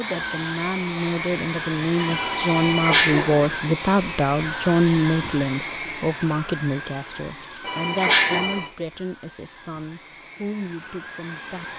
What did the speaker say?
that the man murdered under the name of John Marbury was, without doubt, John Maitland of Market Milcaster, and that Ronald Breton is his son, whom you took from that